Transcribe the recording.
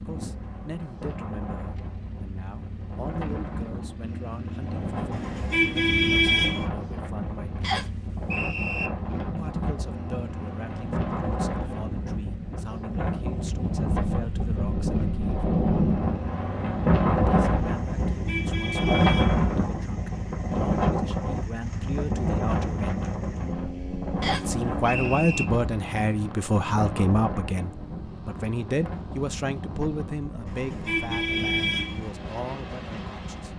Because Nero did remember her, and now all the little girls went around hunting for fun, where fun might be. Particles of dirt were rattling from the roots of the fallen tree, sounding like hailstones as they fell to the rocks in the cave. Daisy ran back to the beach once more to the trunk, and she ran clear to the outer end. It seemed quite a while to Bert and Harry before Hal came up again. But when he did, he was trying to pull with him a big, fat man who was all but unconscious.